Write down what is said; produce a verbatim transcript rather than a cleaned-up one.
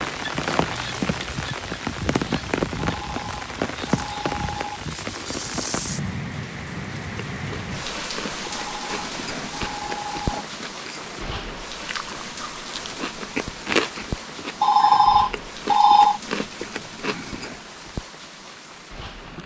(no speech)